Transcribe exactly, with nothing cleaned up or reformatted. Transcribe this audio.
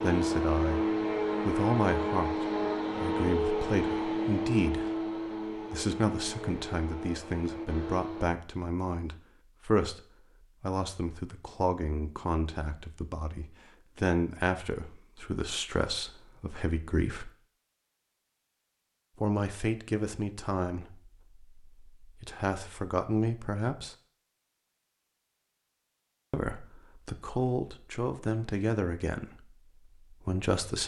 Then said I, with all my heart, I agree with Plato. Indeed, this is now the second time that these things have been brought back to my mind. First, I lost them through the clogging contact of the body, then after, through the stress of heavy grief. For my fate giveth me time. It hath forgotten me, perhaps? However, the cold drove them together again, when just the